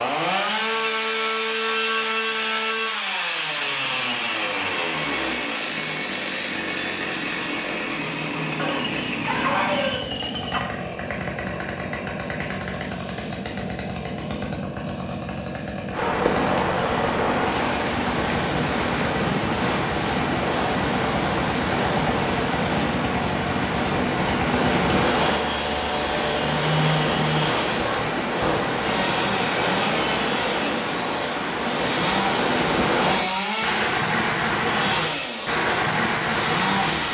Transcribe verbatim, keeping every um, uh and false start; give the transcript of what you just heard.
(no speech)